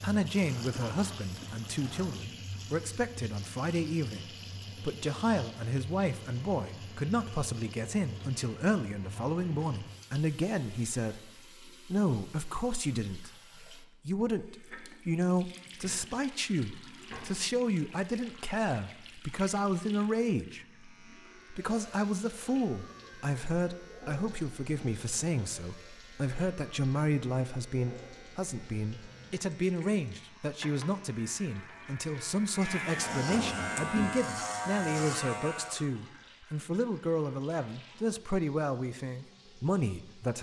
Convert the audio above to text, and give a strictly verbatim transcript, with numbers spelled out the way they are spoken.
Hannah Jane, with her husband and two children, were expected on Friday evening, but Jehiel and his wife and boy could not possibly get in until early in the following morning. And again he said, "No, of course you didn't. You wouldn't, you know, to spite you, to show you I didn't care because I was in a rage, because I was a fool. I've heard, I hope you'll forgive me for saying so, I've heard that your married life has been, hasn't been." It had been arranged that she was not to be seen until some sort of explanation had been given. Nellie loves her books too, and for a little girl of eleven, does pretty well, we think. Money that